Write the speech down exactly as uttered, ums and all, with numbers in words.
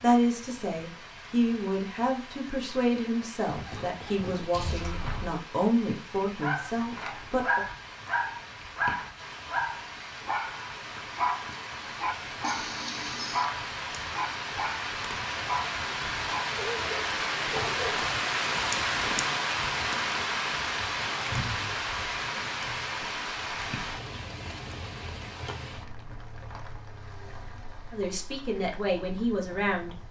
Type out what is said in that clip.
That is to say, he would have to persuade himself that he was walking not only for himself, but also others speak in that way when he was around.